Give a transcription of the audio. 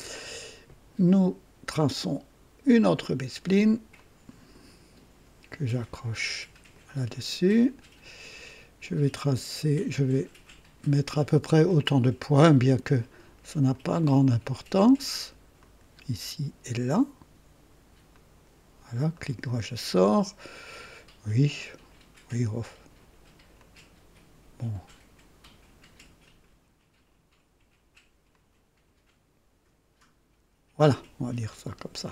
Nous traçons une autre B-spline que j'accroche là-dessus. Je vais mettre à peu près autant de points, bien que ça n'a pas grande importance, ici et là. Voilà, clic droit, je sors. Oui, oh. Bon. Voilà, on va dire ça comme ça.